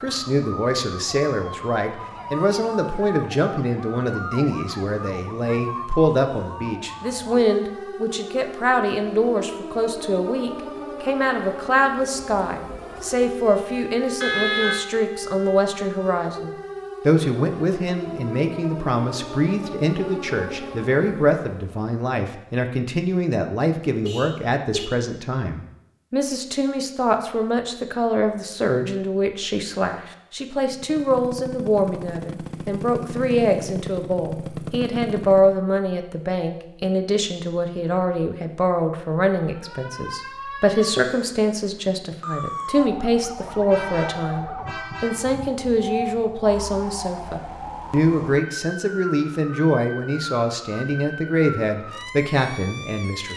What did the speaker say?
Chris knew the voice of the sailor was right and was on the point of jumping into one of the dinghies where they lay pulled up on the beach. This wind, which had kept Prouty indoors for close to a week, came out of a cloudless sky, save for a few innocent-looking streaks on the western horizon. Those who went with him in making the promise breathed into the church the very breath of divine life and are continuing that life-giving work at this present time. Mrs. Toomey's thoughts were much the color of the surge into which she slashed. She placed 2 rolls in the warming oven and broke 3 eggs into a bowl. He had had to borrow the money at the bank in addition to what he had already borrowed for running expenses, but his circumstances justified it. Toomey paced the floor for a time, then sank into his usual place on the sofa. He knew a great sense of relief and joy when he saw standing at the gravehead the captain and Mr.